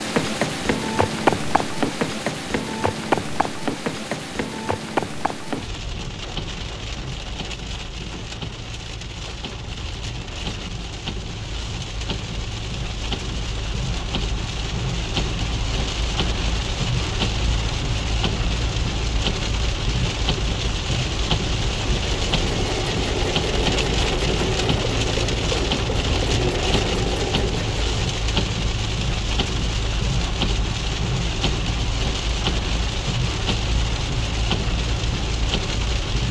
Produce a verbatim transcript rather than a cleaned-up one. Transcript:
(no speech)